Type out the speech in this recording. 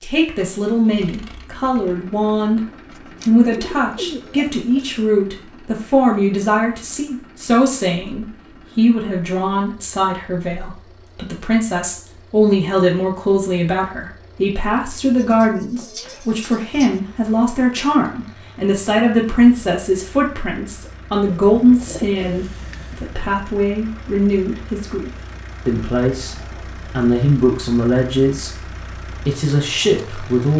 Take this little maybe colored wand, and with a touch give to each root the form you desire to see." So saying, he would have drawn aside her veil, but the princess only held it more closely about her. They passed through the gardens, which for him had lost their charm, and the sight of the princess's footprints on the golden sand of the pathway renewed his grief. In place, and the hymn books on the ledges, it is a ship with all